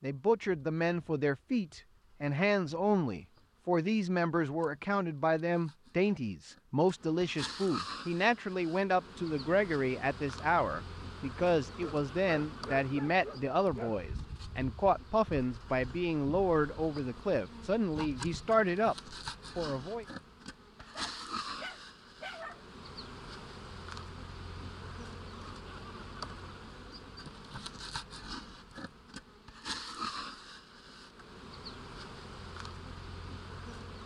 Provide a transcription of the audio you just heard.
They butchered the men for their feet and hands only, for these members were accounted by them dainties, most delicious food. He naturally went up to the Gregory at this hour, because it was then that he met the other boys, and caught Puffins by being lowered over the cliff. Suddenly he started up for a voice.